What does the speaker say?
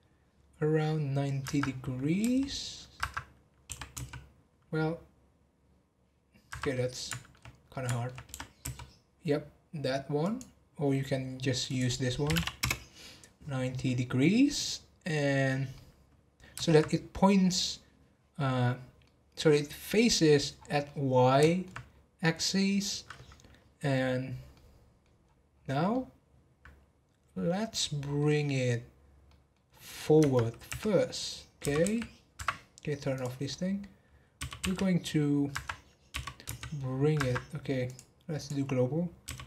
around 90 degrees. Well, okay, that's kind of hard. Yep, that one. Or you can just use this one, 90 degrees, and so that it points, so it faces at Y axis. And now let's bring it forward first. Okay, turn off this thing. We're going to bring it, okay, let's do global.